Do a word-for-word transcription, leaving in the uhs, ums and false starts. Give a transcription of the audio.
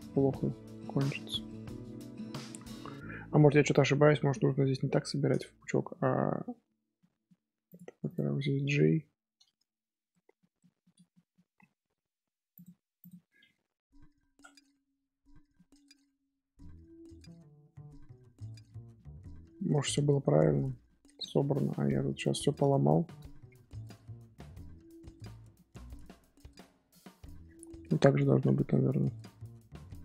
плохо кончится. А может я что-то ошибаюсь, может нужно здесь не так собирать в пучок, а здесь J. Может все было правильно собрано, а я тут сейчас все поломал. Ну так же должно быть, наверное.